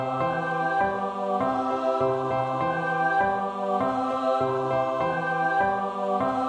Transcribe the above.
(no speech)